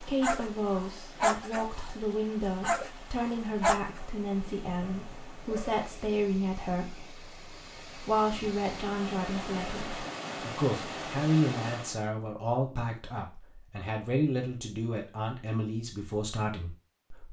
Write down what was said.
Kate arose and walked to the window, turning her back to Nancy Ellen, who sat staring at her while she read John Jordan's letter. Of course, Harry and Aunt Sarah were all packed up and had very little to do at Aunt Emily's before starting.